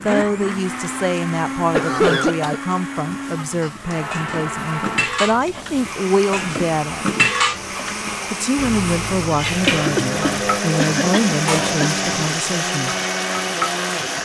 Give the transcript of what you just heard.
So they used to say in that part of the country I come from, observed Peg complacently. But I think oiled better. The two women went for a walk in the garden, and when I joined them, they changed the conversation.